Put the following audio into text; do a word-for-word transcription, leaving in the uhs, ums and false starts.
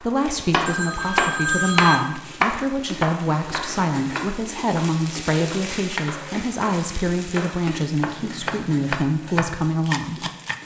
The last speech was an apostrophe to them all, after which Dub waxed silent, with his head among the spray of the acacias, and his eyes peering through the branches in a keen scrutiny of him who was coming along.